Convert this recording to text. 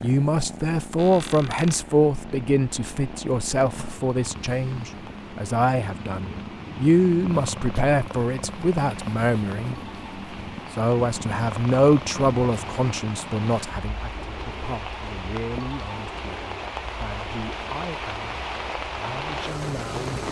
You must therefore from henceforth begin to fit yourself for this change, as I have done. You must prepare for it without murmuring, so as to have no trouble of conscience for not having acted the part you really are, and who I am now